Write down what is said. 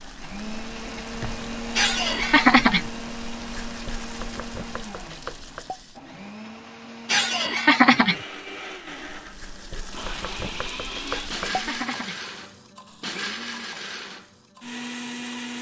(no speech)